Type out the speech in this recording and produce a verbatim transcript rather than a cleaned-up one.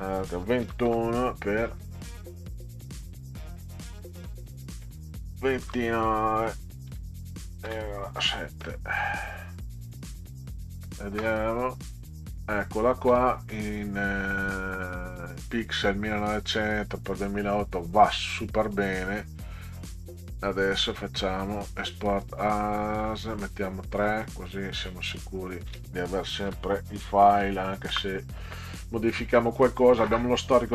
uh, ventuno per ventinove virgola sette. Vediamo, eccola qua in eh, pixel millenovecento per duemilaotto, va super bene. Adesso facciamo export as, mettiamo tre, così siamo sicuri di avere sempre i file, anche se modifichiamo qualcosa. Abbiamo lo storico